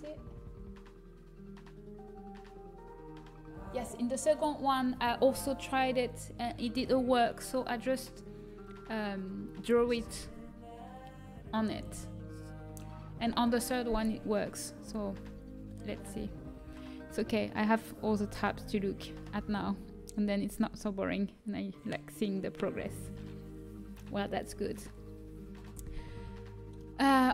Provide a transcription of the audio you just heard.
Yes, in the second one, I also tried it and it didn't work, so I just drew it on it. And on the third one, it works. So let's see. It's okay, I have all the tabs to look at now, and then it's not so boring, and I like seeing the progress. Well, that's good.